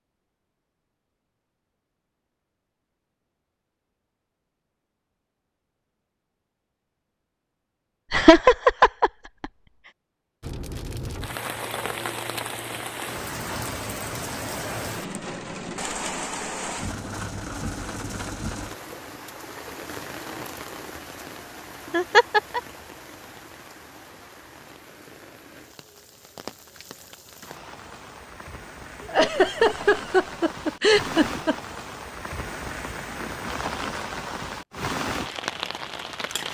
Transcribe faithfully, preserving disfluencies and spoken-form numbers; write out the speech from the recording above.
(no speech)